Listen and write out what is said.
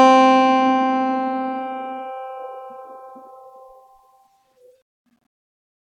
(no speech)